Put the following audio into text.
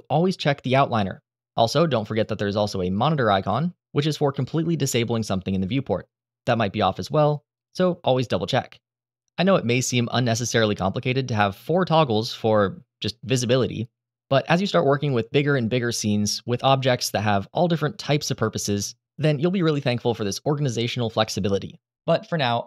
always check the outliner. Also, don't forget that there's also a monitor icon, which is for completely disabling something in the viewport. That might be off as well, so always double check. I know it may seem unnecessarily complicated to have 4 toggles for just visibility, but as you start working with bigger and bigger scenes with objects that have all different types of purposes, then you'll be really thankful for this organizational flexibility. But for now,